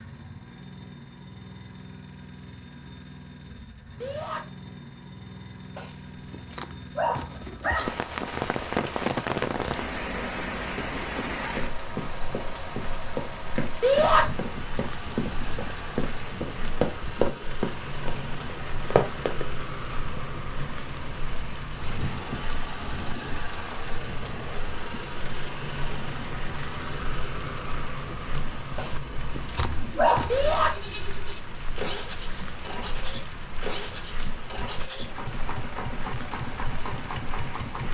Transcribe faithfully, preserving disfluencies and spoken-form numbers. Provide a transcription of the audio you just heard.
(no speech)